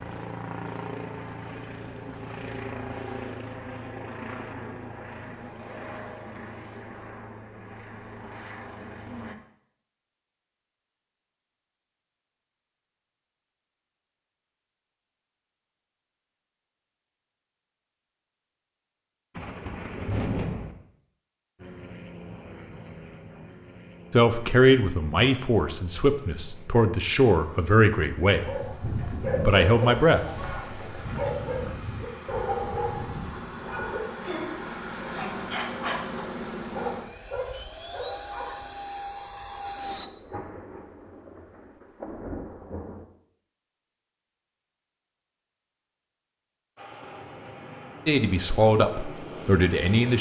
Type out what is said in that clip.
Himself carried with a mighty force and swiftness toward the shore a very great way. But I held my breath. To be swallowed up, nor did any in the